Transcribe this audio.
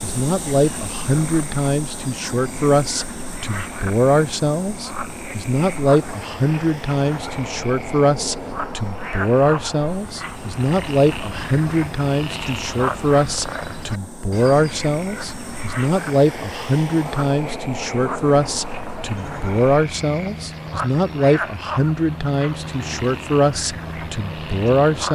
Is not life 100 times too short for us to bore ourselves? Is not life 100 times too short for us to bore ourselves? Is not life 100 times too short for us to bore ourselves? Is not life 100 times too short for us to bore ourselves? Is not life 100 times too short for us to bore ourselves?